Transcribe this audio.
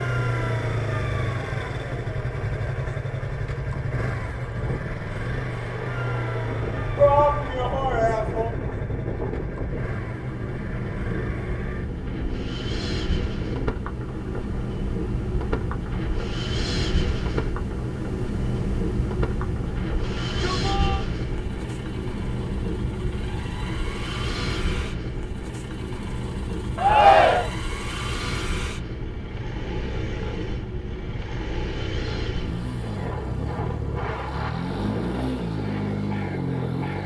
(no speech)